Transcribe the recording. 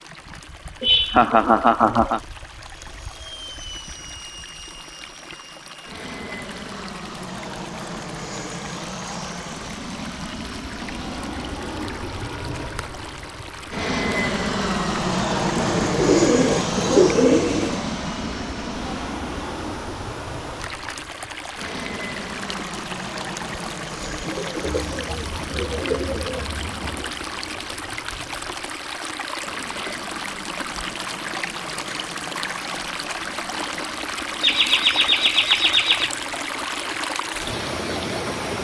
Hahaha.